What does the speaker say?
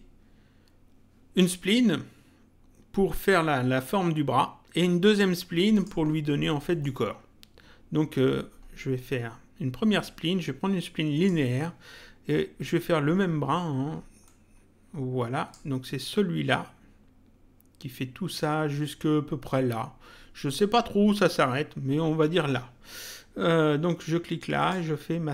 une spline pour faire la forme du bras et une deuxième spline pour lui donner en fait du corps. Donc je vais faire une première spline, je vais prendre une spline linéaire et je vais faire le même bras. Hein. Voilà, donc c'est celui-là qui fait tout ça jusqu'à peu près là. Je sais pas trop où ça s'arrête, mais on va dire là. Donc je clique là, je fais ma